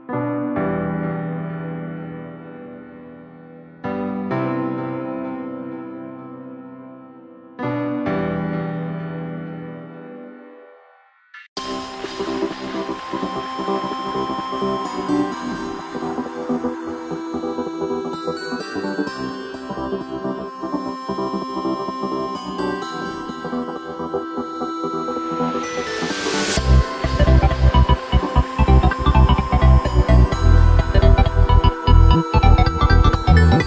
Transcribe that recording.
(no speech)